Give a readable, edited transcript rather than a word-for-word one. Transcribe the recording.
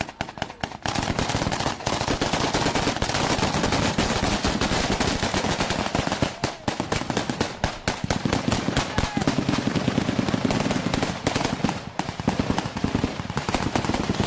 (no speech)